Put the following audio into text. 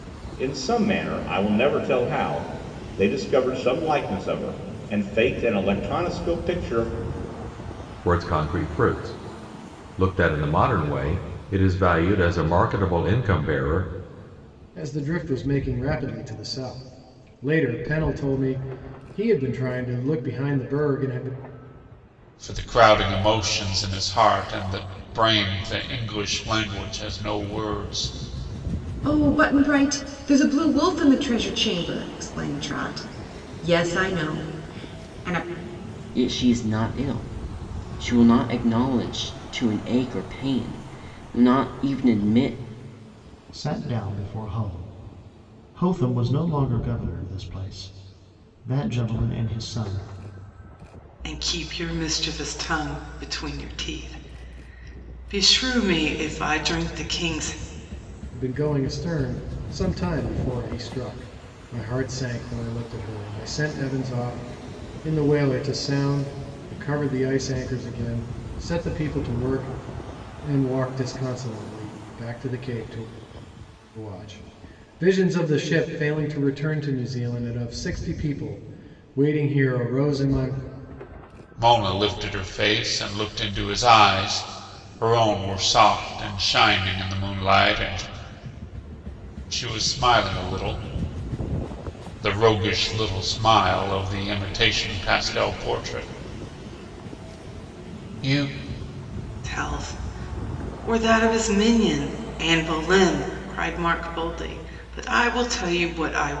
In some manner, I will never tell how, they discovered some likeness of her and faked an electronoscope picture for its concrete fruits. Looked at in the modern way, it is valued as a marketable income bearer as the drift was making rapidly to the south. Later, Pennell told me he had been trying to look behind the berg and had been for the crowding emotions in his heart and the brain, the English language has no words. Oh, Button Bright, there's a blue wolf in the treasure chamber, explained Trot. Yes, I know. And if she is not ill, she will not acknowledge to an ache or pain, will not even admit. Sat down before Hull. Hotham was no longer governor of this place. That gentleman and his son. And keep your mischievous tongue between your teeth. Beshrew me if I drink the king's. Been going astern some time before he struck. My heart sank when I looked at her. I sent Evans off in the whaler to sound, recovered the ice anchors again, set the people to work, and walked disconsolately back to the Cape to watch. Visions of the ship failing to return to New Zealand and of 60 people waiting here arose in my... Mona lifted her face and looked into his eyes. Her own were soft and shining in the moonlight, and she was smiling a little. The roguish little smile of the imitation pastel portrait. You? Telf. Or that of his minion, Anne Boleyn, cried Mark boldly. But I will tell you what I